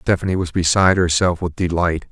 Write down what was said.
Stephanie was beside herself with delight.